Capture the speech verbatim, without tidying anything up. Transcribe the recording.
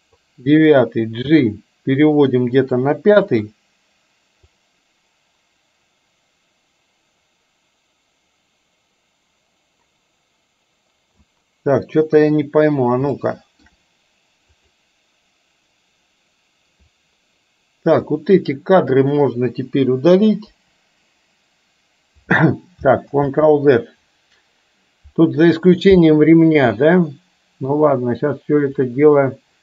девятый G переводим где-то на пятый. Так, что-то я не пойму, а ну-ка. Так, вот эти кадры можно теперь удалить. Так, Ctrl-Z. Тут за исключением ремня, да? Ну ладно, сейчас все это дело